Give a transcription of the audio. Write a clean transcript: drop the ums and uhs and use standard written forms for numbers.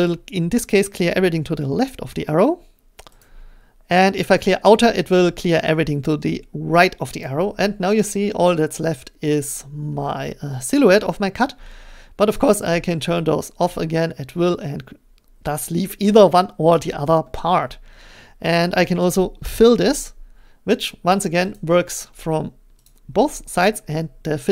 will, in this case, clear everything to the left of the arrow. And if I clear outer, it will clear everything to the right of the arrow. And now you see all that's left is my silhouette of my cut. But of course, I can turn those off again at will and thus leave either one or the other part. And I can also fill this, which once again works from both sides, and the